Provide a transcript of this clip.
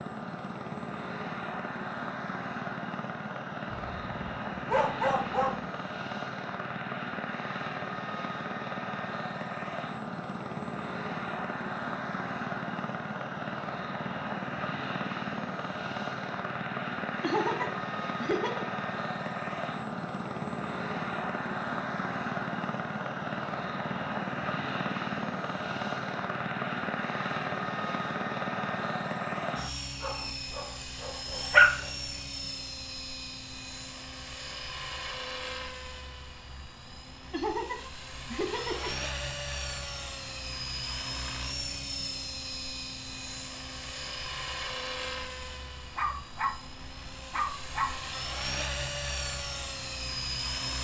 (no speech)